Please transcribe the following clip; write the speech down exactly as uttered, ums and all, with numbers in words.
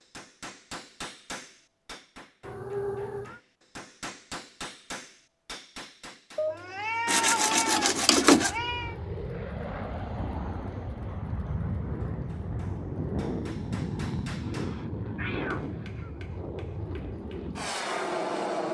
(no speech)